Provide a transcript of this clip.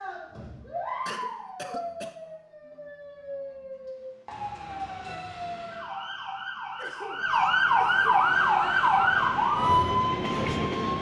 (no speech)